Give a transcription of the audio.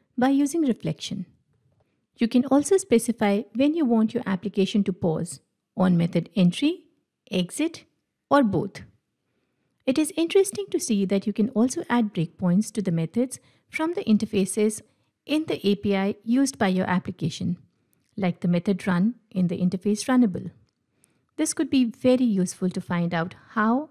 by using reflection. You can also specify when you want your application to pause, on method entry, exit, or both. It is interesting to see that you can also add breakpoints to the methods from the interfaces in the API used by your application, like the method run in the interface runnable. This could be very useful to find out how